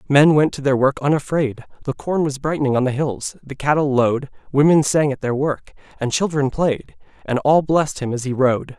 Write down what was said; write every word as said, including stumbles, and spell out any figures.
Men went to their work unafraid. The corn was brightening on the hills, the cattle lowed, women sang at their work, and children played, and all blessed him as he rode.